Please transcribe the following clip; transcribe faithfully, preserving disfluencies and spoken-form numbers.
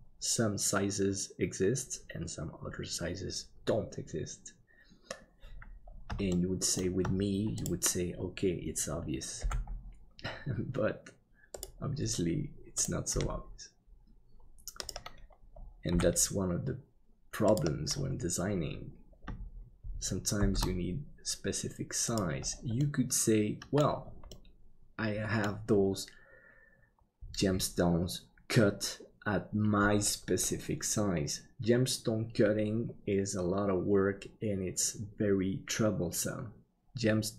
some sizes exist and some other sizes don't exist. And you would say with me, you would say, okay, it's obvious. But obviously it's not so obvious. And that's one of the problems when designing. Sometimes you need specific size. You could say, well, I have those gemstones cut at my specific size. Gemstone cutting is a lot of work and it's very troublesome. Gems